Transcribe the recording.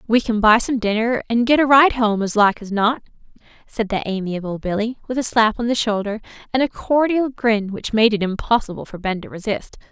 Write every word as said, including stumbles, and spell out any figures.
"We can buy some dinner and get a ride home as like as not," said the amiable Billy, with a slap on the shoulder and a cordial grin which made it impossible for Ben to resist.